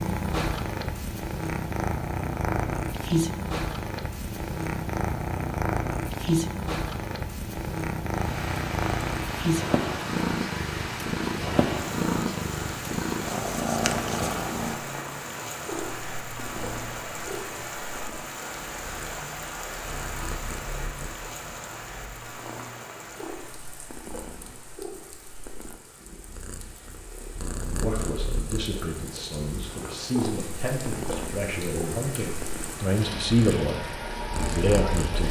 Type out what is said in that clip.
Dissipated solids for a season of temperature, pressure, and hunting, trying to see the water, there to